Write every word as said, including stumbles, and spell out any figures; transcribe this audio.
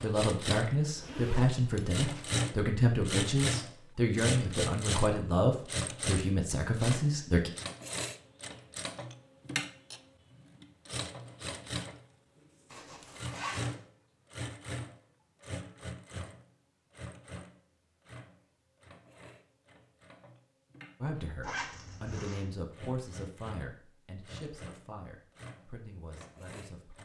their love of darkness, their passion for death, their contempt of riches, their yearning for their unrequited love, their human sacrifices, their... to her under the names of Horses of Fire and Ships of Fire. Printing was letters of